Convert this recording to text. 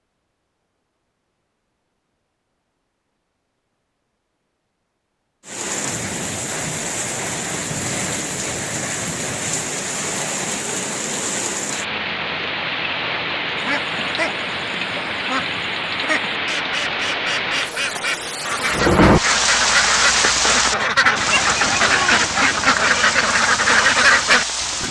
(no speech)